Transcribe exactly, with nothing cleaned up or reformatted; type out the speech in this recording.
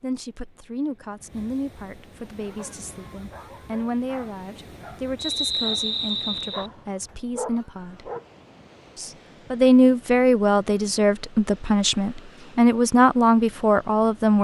Then she put three new cots in the new part for the babies to sleep in, and when they arrived, they were just as cozy and comfortable as peas in a pod. But they knew very well they deserved the punishment, and it was not long before all of them were